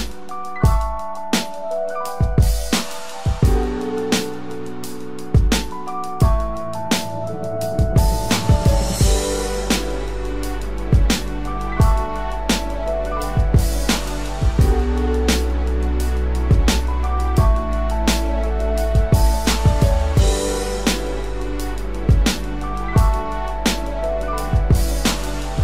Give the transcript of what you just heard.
(no speech)